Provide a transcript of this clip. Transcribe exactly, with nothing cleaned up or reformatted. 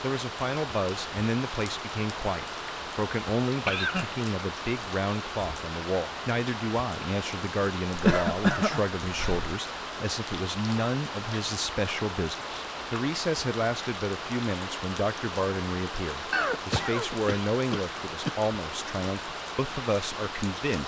There was a final buzz, and then the place became quiet, broken only by the ticking of a big round clock on the wall. "Neither do I," answered the guardian of Galal with a shrug of his shoulders, as if it was none of his especial business. The recess had lasted but a few minutes when Doctor Barton reappeared. His face wore a knowing look that was almost triumphant. "Both of us are convinced